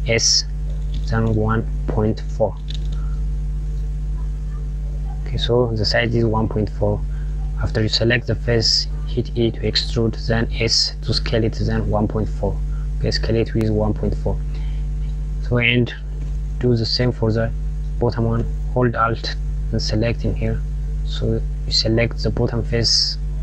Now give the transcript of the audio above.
S than 1.4. Okay, so the size is 1.4. After you select the face, hit E to extrude, then S to scale it, then 1.4. Okay, scale it with 1.4. So and do the same for the bottom one. Hold Alt and select in here. So you select the bottom face